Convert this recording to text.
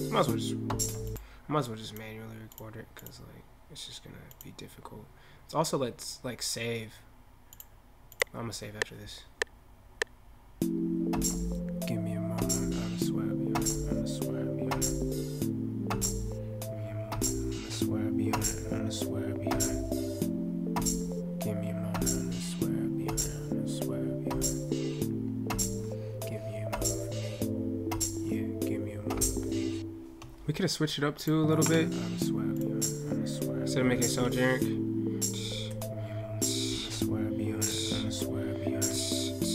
I might as well just manually record it, because like it's just gonna be difficult. It's also, let's like save. I'm gonna save after this. Give me a moment. I swear I'll be on it. I swear I'll be on it. Give me a moment. I swear I'll be on it. I swear I'll be on it. Give me a moment. I swear I'll be on it. I swear I'll be on it. Give me a moment for me. Yeah, give me a moment, please. We could have switched it up too a little bit. I swear I'll be on it. I swear. Instead of making it so generic.